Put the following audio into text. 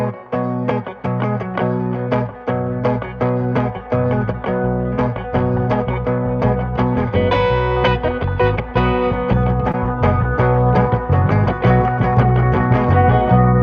(no speech)